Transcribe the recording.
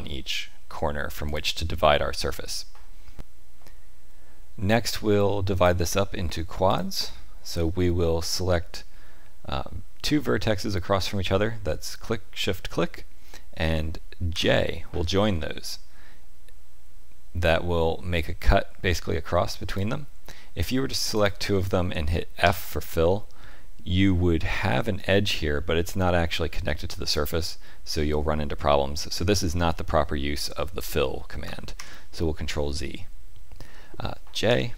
each corner from which to divide our surface. Next, we'll divide this up into quads. So we will select 2 vertexes across from each other. That's click, shift, click, and J will join those. That will make a cut basically across between them. If you were to select 2 of them and hit F for fill, you would have an edge here, but it's not actually connected to the surface, so you'll run into problems. So this is not the proper use of the fill command. So we'll Control Z. J,